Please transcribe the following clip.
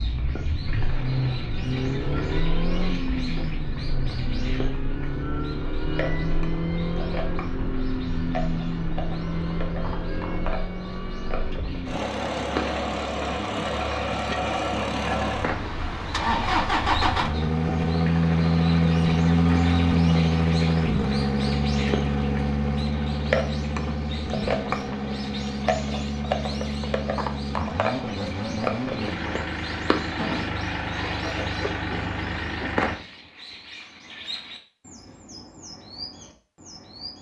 (no speech)